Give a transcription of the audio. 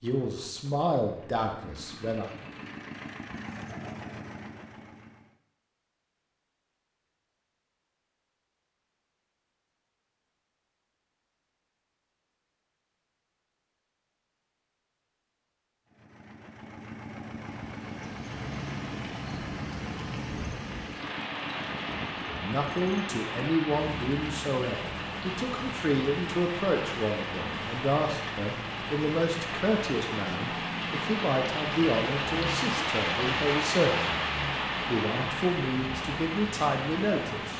You smile, darkness, Venom. Nothing to anyone whomsoever. He took the freedom to approach one of them and asked her in the most courteous manner if he might have the honour to assist her in her research, without for means to give me timely notice.